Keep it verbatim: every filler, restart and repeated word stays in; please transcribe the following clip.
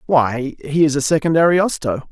Why, he is a secondary Osto.